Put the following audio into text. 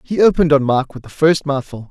He opened on Mark with the first mouthful.